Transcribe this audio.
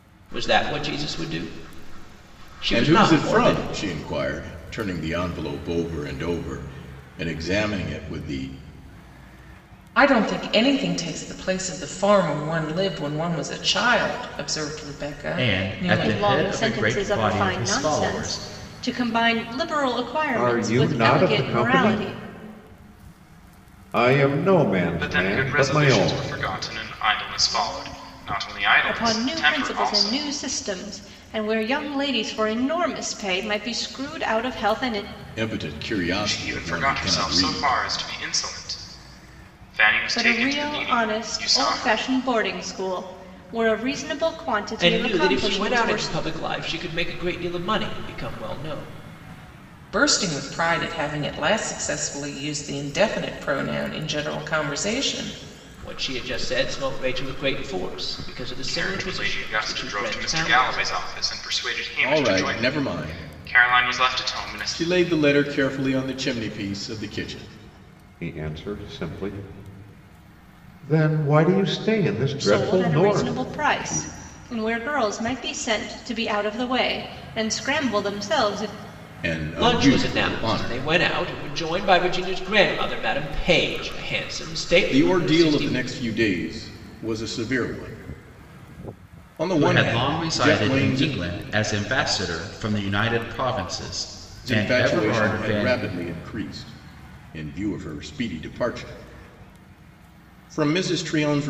Was that what Jesus would do? And who's it from? She inquired, turning the envelope over and over and examining it with the... I don't think anything takes the place of the farm where one lived when one was a child, observed Rebecca. And at the head of a great body of his followers. To combine liberal acquirements with elegant morality. I am no man's man, but my own. Were forgotten and idleness followed. Not only idleness, upon new principles also. And new systems, and where young ladies for enormous pay might be screwed out of health and impotent curiosity. She even forgot herself so far as to be insolent. Fanny was taken to the meeting. Honest, old-fashioned boarding school, where a reasonable quantity of accomplishments were... And knew that if she went out into public life, she could make a great deal of money and become well known. Bursting with pride at having at last successfully used the indefinite pronoun in general conversation. What she had just said smote Rachel with great force, because of the similar position Augusta drove to Mr. Galloway's office and persuaded him to join her. Never mind. Caroline was left at home and... She laid the letter carefully on the chimney-piece of the kitchen. He answered simply, "Then why do you stay in this dreadful north? Sold at a reasonable price, and where girls might be sent to be out of the way, and scramble themselves if... And lunch was announced, and they went out and were joined by Virginia's grandmother, Madame Page, a handsome, stately... The ordeal of the next few days was a severe one. On the one hand, had long resided in England as ambassador from the United Provinces, his infatuation had rapidly increased in view of her speedy departure. From Mrs. Trion's